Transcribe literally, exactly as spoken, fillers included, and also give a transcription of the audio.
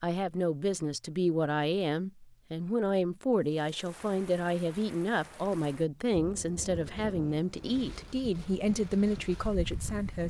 I have no business to be what I am, and when I am forty I shall find that I have eaten up all my good things instead of having them to eat. Indeed, he entered the military college at Sandhurst